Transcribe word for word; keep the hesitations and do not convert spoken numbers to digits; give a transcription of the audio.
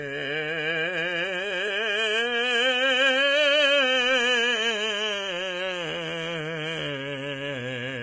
(no speech)